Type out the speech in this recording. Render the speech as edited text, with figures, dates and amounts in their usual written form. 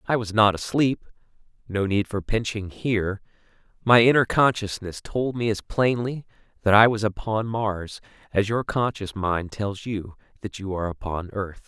I was not asleep. No need for pinching here. My inner consciousness told me as plainly that I was upon Mars as your conscious mind tells you that you are upon Earth.